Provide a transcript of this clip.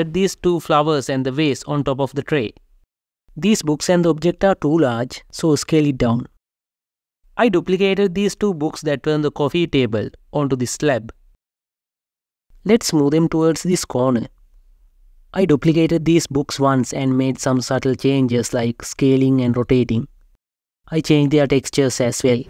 these 2 flowers and the vase on top of the tray. These books and the object are too large, so scale it down. I duplicated these 2 books that were on the coffee table onto this slab. Let's move them towards this corner. I duplicated these books once and made some subtle changes like scaling and rotating. I changed their textures as well.